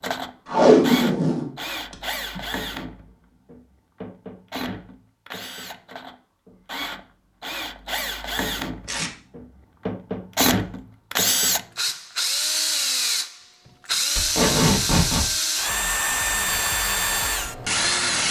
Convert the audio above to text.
(no speech)